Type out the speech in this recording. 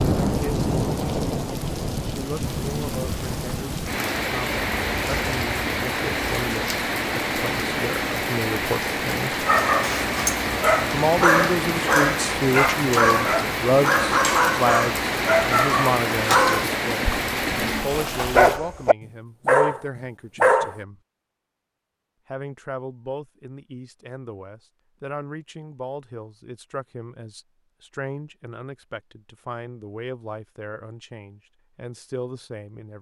She looked all about her fingers, touching the report from all the windows of the streets through which he rode, rugs, flags, and his monogram were displayed. Polish ladies welcoming him waved their handkerchiefs to him. Having traveled both in the East and the West, that on reaching Bald Hills it struck him as strange and unexpected to find the way of life there unchanged, and still the same in every